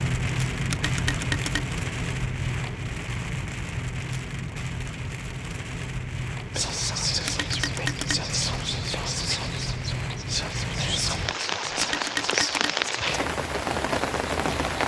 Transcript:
(no speech)